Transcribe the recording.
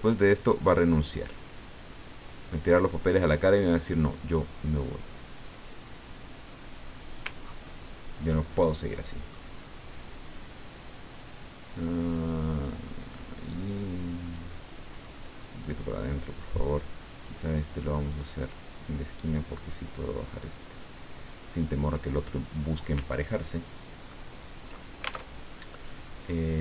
Después de esto va a renunciar. Va a tirar los papeles a la cara y me va a decir, no, yo me voy. Yo no puedo seguir así. Un poquito para adentro, por favor. Quizá este lo vamos a hacer en la esquina porque sí puedo bajar este. Sin temor a que el otro busque emparejarse.